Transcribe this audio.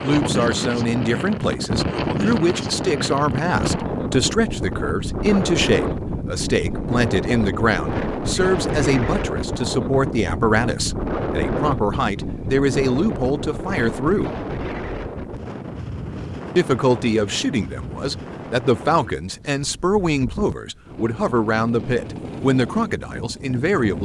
Loops are sewn in different places through which sticks are passed to stretch the curves into shape. A stake planted in the ground serves as a buttress to support the apparatus. At a proper height, there is a loophole to fire through. Difficulty of shooting them was that the falcons and spur-wing plovers would hover round the pit, when the crocodiles invariably